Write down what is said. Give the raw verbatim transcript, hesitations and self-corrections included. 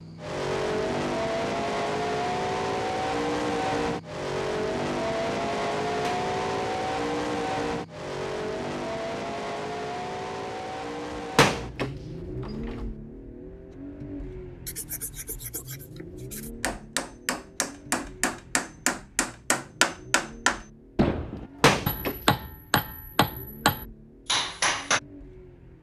(no speech)